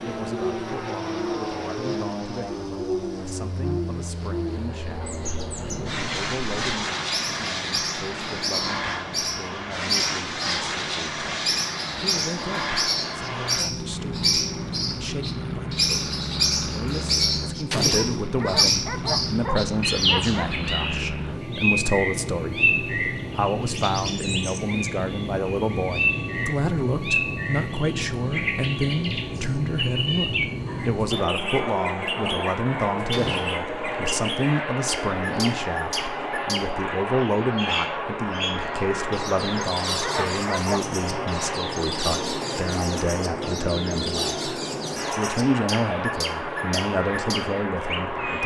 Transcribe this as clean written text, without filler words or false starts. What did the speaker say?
It was about a foot long, with a running bone to the handle, and something of a spring in the shaft. An oval-loaded knife, first with loving hands, rolling out neatly against the food. Here, wake up! Something disturbed me, shaking me by the shoulder. Cornelius was confronted with the weapon in the presence of Major McIntosh, and was told a story. How it was found in the nobleman's garden by the little boy. The latter looked not quite sure, and then turned her head and looked. It was about a foot long, with a leathern thong to the handle, with something of a spring in the shaft, and with the oval loaded knot at the end cased with leathern thongs very minutely and skillfully cut, there on the day after the towing ended. The Attorney General had declared, and many others had declared with him,